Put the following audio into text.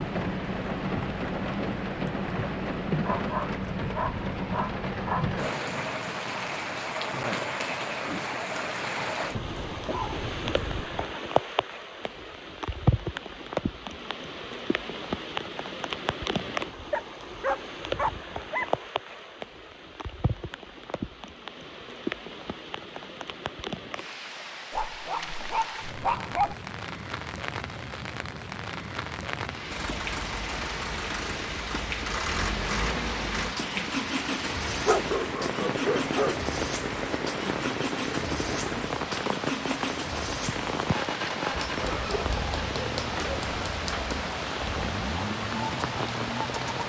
(no speech)